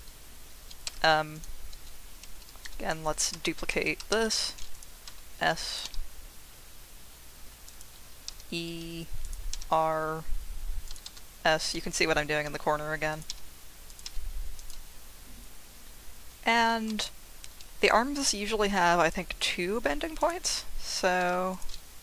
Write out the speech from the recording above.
Again, let's duplicate this. S E R S. You can see what I'm doing in the corner again. And the arms usually have, I think, 2 bending points, so